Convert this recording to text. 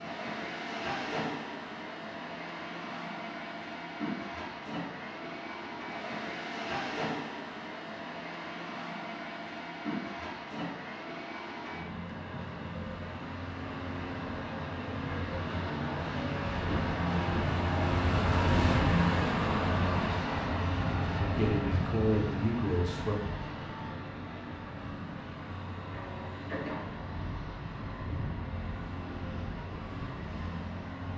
Getting the core of the Negroes from